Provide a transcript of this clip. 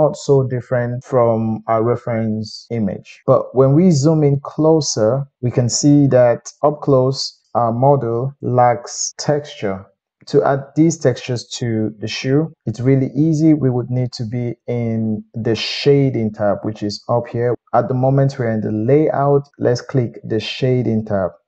not so different from our reference image. But when we zoom in closer, we can see that up close, our model lacks texture. To add these textures to the shoe, it's really easy. We would need to be in the shading tab, which is up here. At the moment we're in the layout, let's click the shading tab.